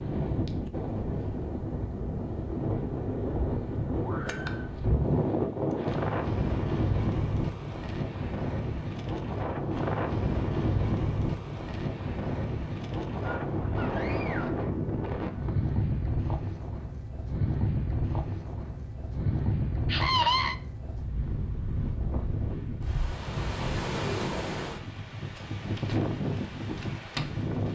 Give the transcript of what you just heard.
(no speech)